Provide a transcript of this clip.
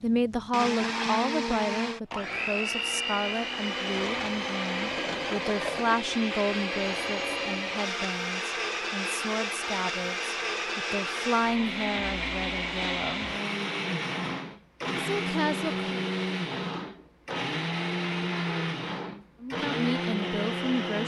They made the hall look all the brighter with their crows of scarlet and blue and green, with their flashing golden bracelets and headbands and sword scabbards, with their flying hair of red or yellow. Isn't Castle... We got meat and dough from the grocery